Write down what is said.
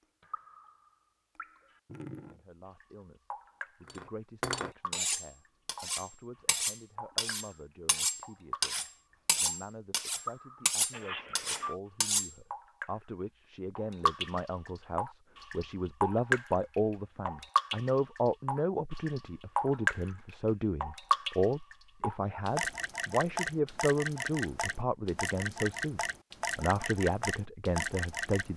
In her last illness, with the greatest affection and care, and afterwards attended her own mother during a tedious illness, in a manner that excited the admiration of all who knew her. After which she again lived in my uncle's house, where she was beloved by all the family. I know of no opportunity afforded him for so doing, or, if I had, why should he have stolen the jewel to part with it again so soon? And after the advocate against her had stated